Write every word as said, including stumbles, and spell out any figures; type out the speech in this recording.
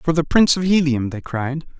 For the Prince of Helium, they cried.